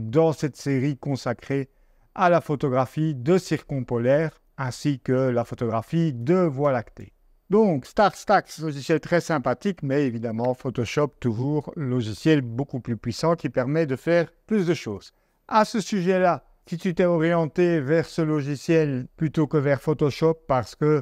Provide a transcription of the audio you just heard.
dans cette série consacrée à la photographie de circumpolaire ainsi que la photographie de Voie lactée. Donc StarStax, logiciel très sympathique, mais évidemment Photoshop toujours logiciel beaucoup plus puissant qui permet de faire plus de choses. À ce sujet-là, si tu t'es orienté vers ce logiciel plutôt que vers Photoshop parce que